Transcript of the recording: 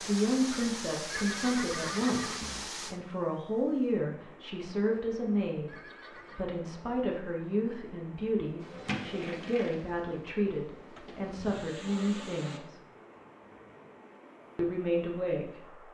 The young princess consented at once, and for a whole year she served as a maid. But in spite of her youth and beauty, she was very badly treated and suffered many things. She remained awake,